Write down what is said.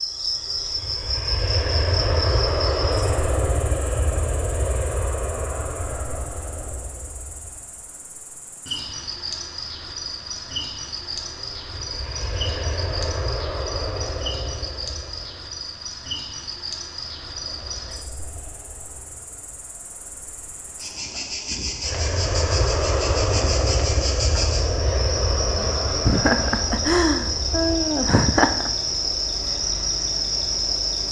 (no speech)